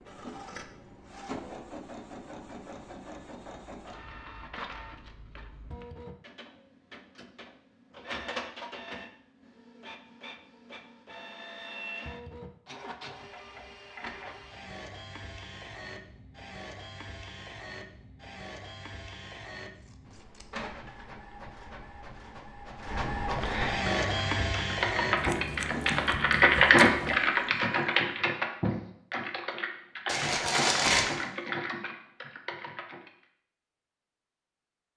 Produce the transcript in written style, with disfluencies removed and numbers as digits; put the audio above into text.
(no speech)